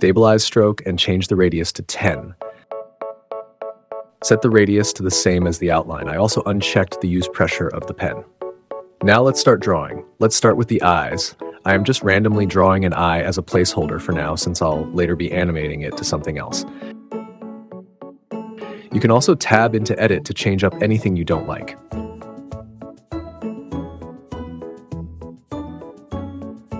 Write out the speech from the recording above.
Stabilize stroke and change the radius to 10. Set the radius to the same as the outline. I also unchecked the use pressure of the pen. Now let's start drawing. Let's start with the eyes. I am just randomly drawing an eye as a placeholder for now, since I'll later be animating it to something else. You can also tab into Edit to change up anything you don't like.